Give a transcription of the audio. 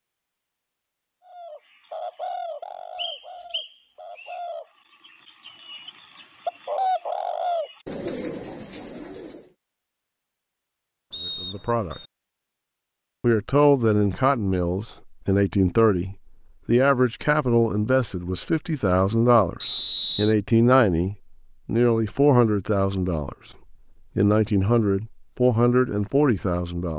Of the product. We are told that in cotton mills in 1830, the average capital invested was $50,000. In 1890, nearly $400,000. In 1900, $440,000.